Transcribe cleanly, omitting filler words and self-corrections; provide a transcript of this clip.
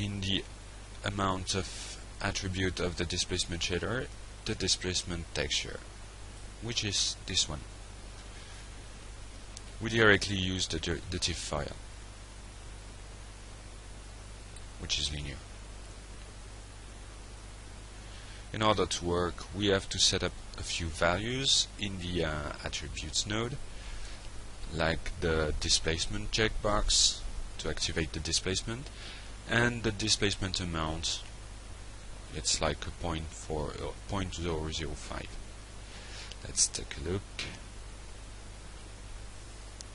in the amount of attribute of the displacement shader, the displacement texture, which is this one. We directly use the TIFF file, which is linear. In order to work, we have to set up a few values in the attributes node, like the displacement checkbox to activate the displacement, and the displacement amount. It's like a 0.005. Let's take a look.